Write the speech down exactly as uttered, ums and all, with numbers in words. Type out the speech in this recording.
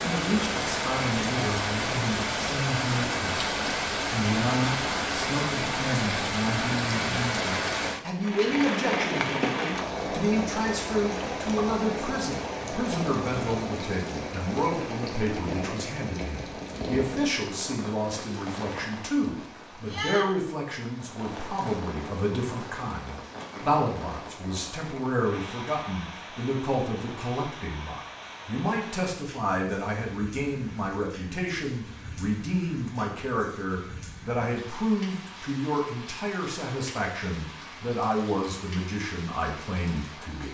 Liechtenstein in nineteen eighty, Milan smoking in nineteen ninety. Have you any objection, Captain, to being transferred to another prison? The prisoner bent over the table and wrote on the paper which was handed him. The officials seemed lost in reflection too, but their reflections were probably of a different kind. Ballot box was temporarily forgotten in the cult of the collecting box. You might testify that I had regained my reputation, redeemed my character, that I had proved to your entire satisfaction that I was the magician I claimed to be.